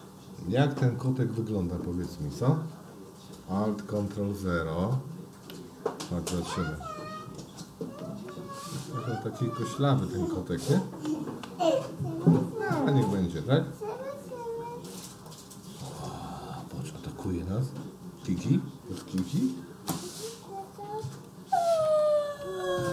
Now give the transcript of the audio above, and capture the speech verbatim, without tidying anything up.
Jak ten kotek wygląda, powiedz mi, co? Alt, Ctrl, zero. Patrz, zobaczymy. Trochę taki koślawy ten kotek, nie? No, niech będzie, tak? O, patrz, atakuje nas. Kiki? To jest Kiki?